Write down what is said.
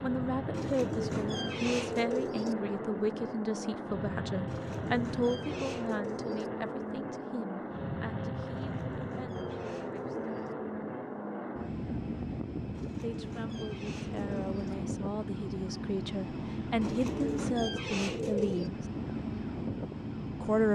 When the rabbit heard this news, he was very angry at the wicked and deceitful badger, and told the old man to leave everything to him, and he would avenge his. They trembled with terror when they saw the hideous creature, and hid themselves beneath the leaves.